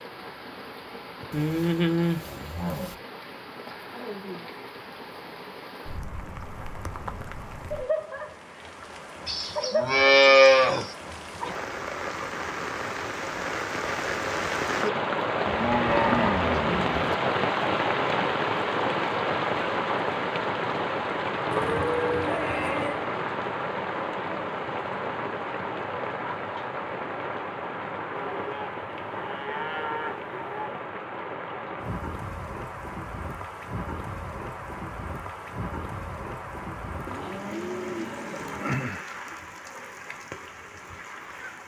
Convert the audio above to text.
(no speech)